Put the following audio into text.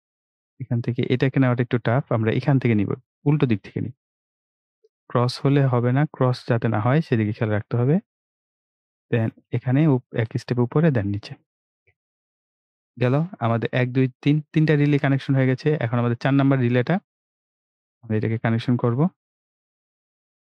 এখান থেকে এটাকে নেওয়াটা একটু টাফ। আমরা এখান থেকে নিব। উল্টো দিক থেকে নিই। ক্রস হলে হবে না। ক্রস যাতে না হয় সেদিকে খেয়াল রাখতে হবে। দেন এখানে এক স্টেপ উপরে দেন নিচে। গেল আমাদের ১, ২, ৩ ৩টা রিলে কানেকশন হয়ে গেছে। এখন আমাদের ৪ নাম্বার রিলেটা আমরা এটাকে কানেকশন করব।